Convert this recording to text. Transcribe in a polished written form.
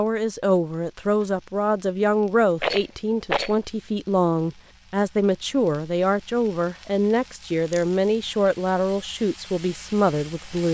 hour is over, it throws up rods of young growth 18 to 20 feet long. As they mature, they arch over, and next year their many short lateral shoots will be smothered with bloom.